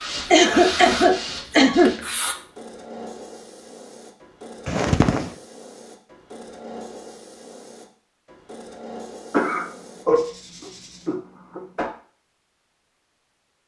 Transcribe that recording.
(no speech)